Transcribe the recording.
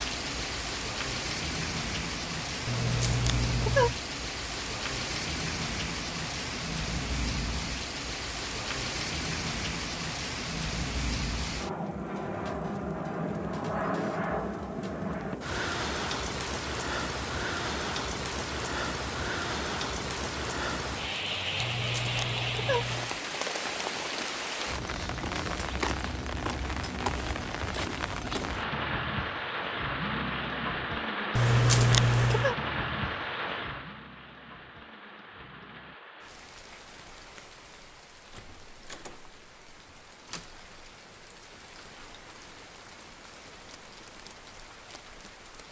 Okay. Okay. Okay.